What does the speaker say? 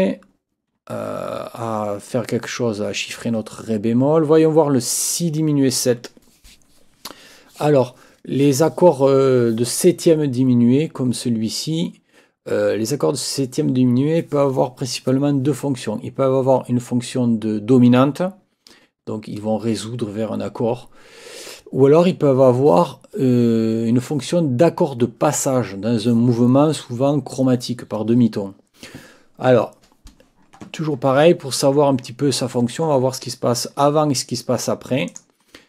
à faire quelque chose, à chiffrer notre Ré bémol. Voyons voir le Si diminué 7. Alors, les accords de septième diminué, comme celui-ci, les accords de septième diminué peuvent avoir principalement deux fonctions. Ils peuvent avoir une fonction de dominante, donc ils vont résoudre vers un accord, ou alors ils peuvent avoir une fonction d'accord de passage dans un mouvement souvent chromatique par demi-ton. Alors, toujours pareil, pour savoir un petit peu sa fonction, on va voir ce qui se passe avant et ce qui se passe après.